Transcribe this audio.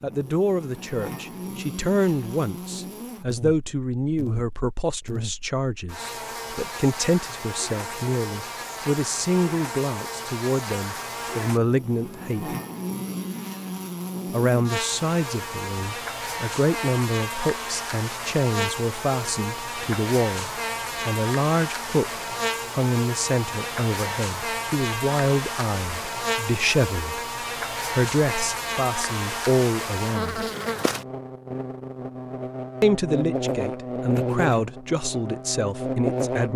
At the door of the church, she turned once, as though to renew her preposterous charges, but contented herself merely with a single glance toward them of malignant hate. Around the sides of the room, a great number of hooks and chains were fastened to the wall, and a large hook hung in the centre overhead. She was wild-eyed, dishevelled, her dress fastened all around. Came to the lich gate, and the crowd jostled itself in its admiration.